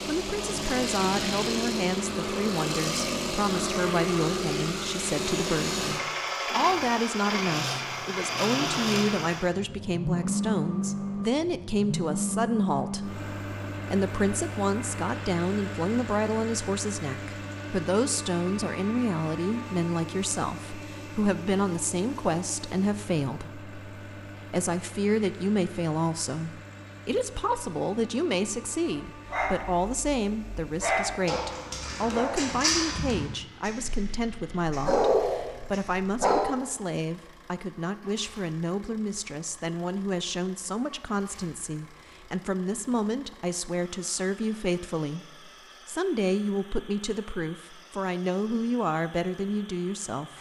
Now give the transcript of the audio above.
When the Princess Parizade held in her hands the 3 wonders promised her by the old woman, she said to the bird, "All that is not enough. It was owing to you that my brothers became black stones." Then it came to a sudden halt, and the prince at once got down and flung the bridle on his horse's neck. For those stones are in reality men like yourself, who have been on the same quest and have failed, as I fear that you may fail also. It is possible that you may succeed, but all the same, the risk is great. Although confined in a cage, I was content with my lot, but if I must become a slave, I could not wish for a nobler mistress than one who has shown so much constancy, and from this moment I swear to serve you faithfully. Some day you will put me to the proof, for I know who you are better than you do yourself.